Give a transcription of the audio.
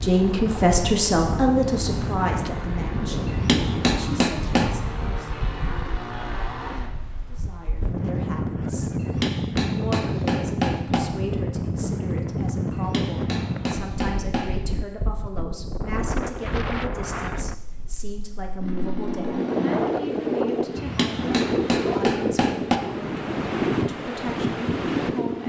Jane confessed herself a little surprised at the match. She said he was a person who had no desire for their happiness, nor could Elizabeth persuade her to consider it as improbable. Sometimes a great herd of buffaloes, massing together in the distance, seemed like a movable deck. He agreed to have them, lions being preferred for their winter protection, home